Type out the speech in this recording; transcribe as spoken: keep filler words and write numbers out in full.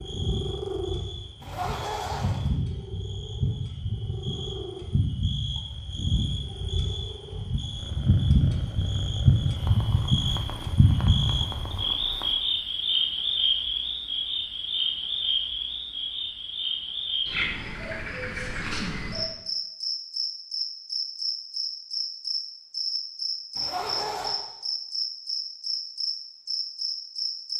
(no speech)